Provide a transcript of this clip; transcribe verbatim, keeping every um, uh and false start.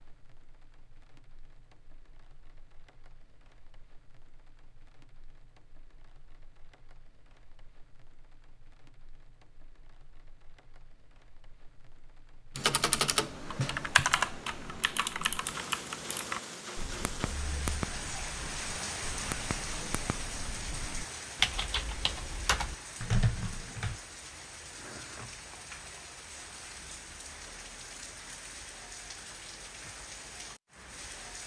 (no speech)